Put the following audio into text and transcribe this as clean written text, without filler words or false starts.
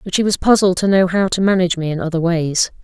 but she was puzzled to know how to manage me in other ways.